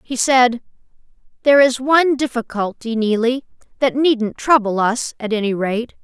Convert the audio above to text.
He said, "There is one difficulty, Neely, that needn't trouble us, at any rate.